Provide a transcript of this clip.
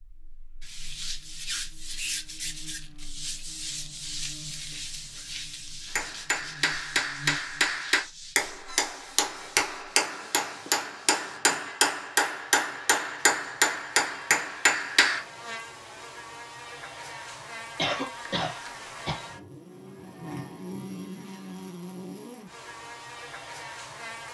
(no speech)